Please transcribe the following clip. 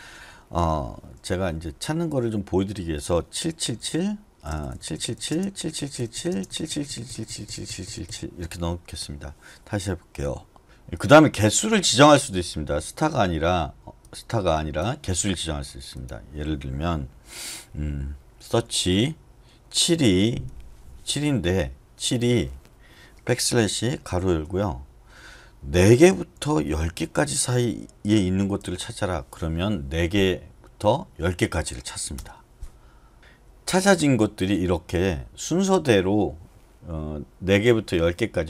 제가 이제 찾는 거를 좀 보여드리기 위해서 777 이렇게 넣겠습니다. 다시 해볼게요. 그 다음에 개수를 지정할 수도 있습니다. 스타가 아니라 개수를 지정할 수 있습니다. 예를 들면 서치 7인데 7이 백슬래시 가로 열고요. 4개부터 10개까지 사이에 있는 것들을 찾아라. 그러면 4개부터 10개까지를 찾습니다. 찾아진 것들이 이렇게 순서대로 4개부터 10개까지